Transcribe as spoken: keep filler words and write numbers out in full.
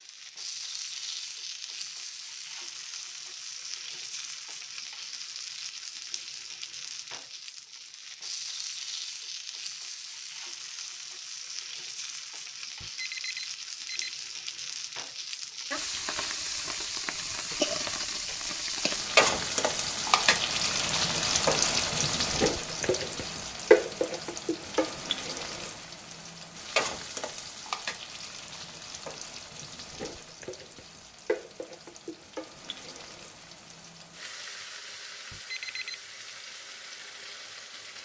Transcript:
(no speech)